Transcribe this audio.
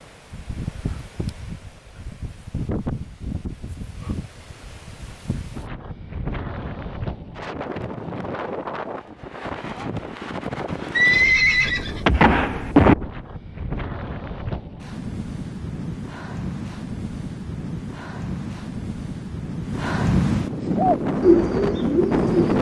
(no speech)